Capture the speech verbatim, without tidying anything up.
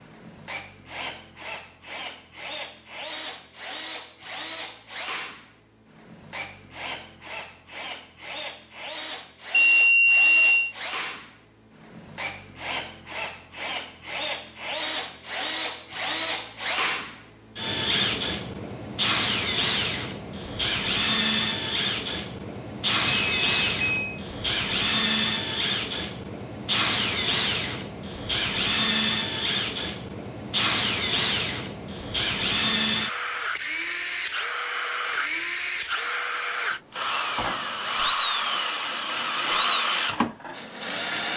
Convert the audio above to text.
(no speech)